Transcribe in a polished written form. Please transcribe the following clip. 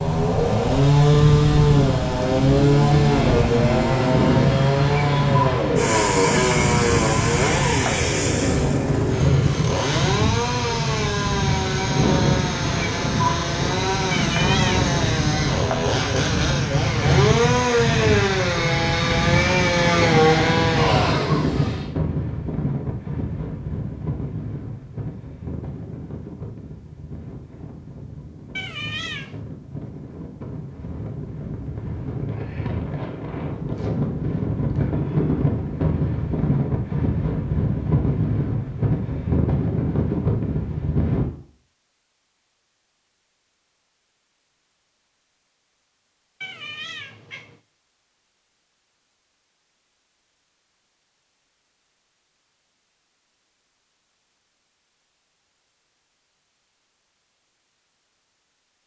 (no speech)